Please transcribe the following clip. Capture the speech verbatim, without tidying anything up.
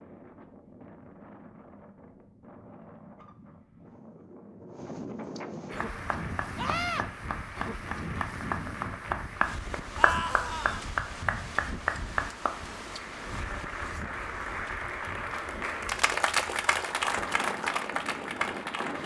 (no speech)